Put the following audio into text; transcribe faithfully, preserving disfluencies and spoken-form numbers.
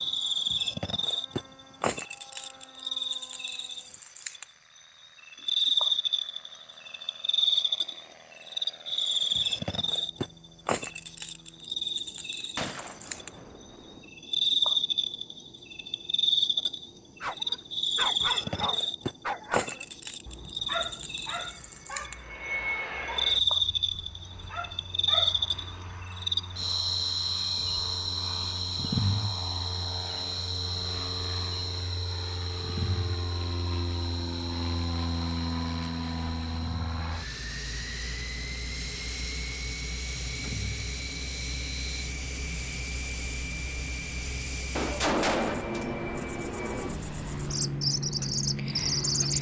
(no speech)